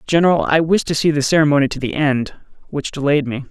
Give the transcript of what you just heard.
General, I wished to see the ceremony to the end, which delayed me.